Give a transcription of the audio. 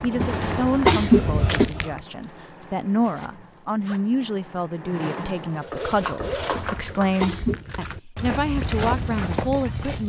Edith looked so uncomfortable at this suggestion that Nora, on whom usually fell the duty of taking up the cudgels, exclaimed, "And if I have to walk round the whole equipment